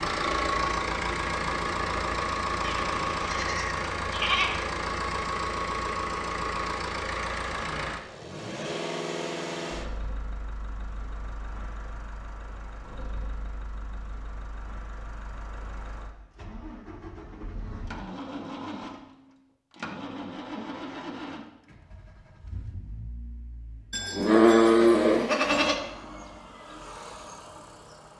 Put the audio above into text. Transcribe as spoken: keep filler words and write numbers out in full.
(no speech)